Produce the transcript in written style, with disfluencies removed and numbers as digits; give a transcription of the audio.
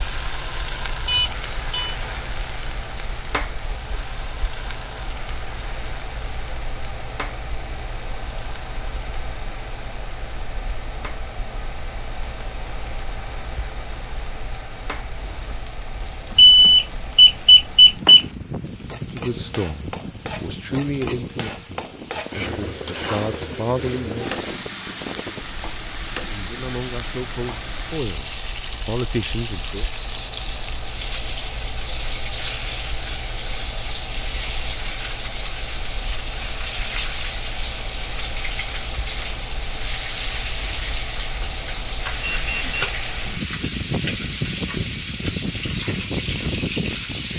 The storm was truly interrupted. The clouds sparkling even among our so-called spoiled politicians and shit.